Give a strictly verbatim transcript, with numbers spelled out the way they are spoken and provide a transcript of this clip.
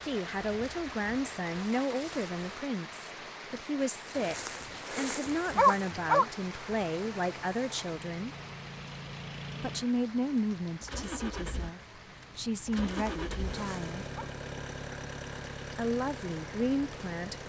She had a little grandson no older than the prince, but he was sick and could not run about and play like other children. But she made no movement to seat herself. She seemed ready to retire. A lovely green plant